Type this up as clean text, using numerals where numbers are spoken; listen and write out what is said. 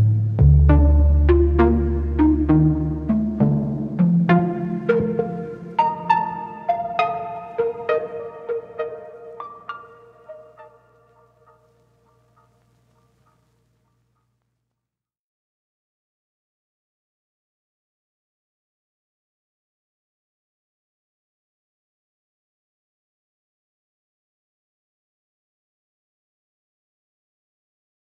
(no speech)